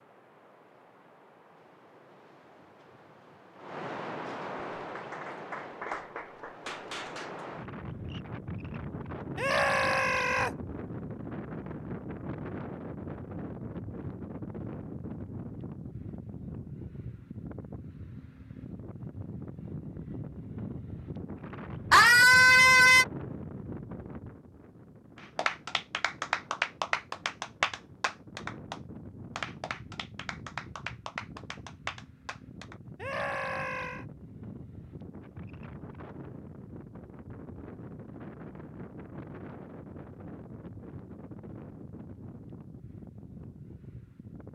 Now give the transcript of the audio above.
(no speech)